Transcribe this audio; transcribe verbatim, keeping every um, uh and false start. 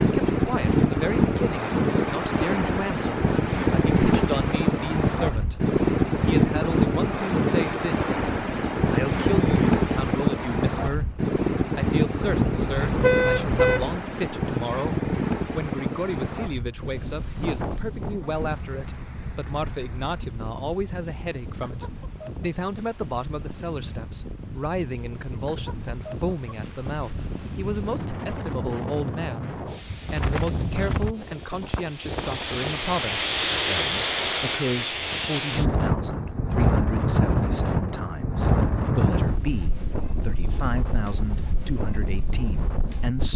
He kept quiet from the very beginning, not daring to answer, having pitched on me to be his servant. He has had only one thing to say since: 'I'll kill you, you scoundrel, if you miss her.' I feel certain, sir, that I shall have a long fit to morrow. When Grigory Vasil'evich wakes up he is perfectly well after it, but Marfa Ignatyevna always has a headache from it." They found him at the bottom of the cellar steps, writhing in convulsions and foaming at the mouth. He was a most estimable old man, and the most careful and conscientious doctor in the province. N occurs forty-two thousand three hundred seventy-seven times. The letter B, thirty-five thousand two hundred eighteen, and so